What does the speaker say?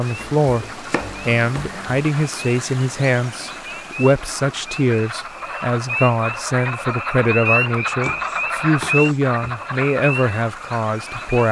on the floor, and, hiding his face in his hands, wept such tears as God send for the credit of our nature, few so young may ever have cause to pour out.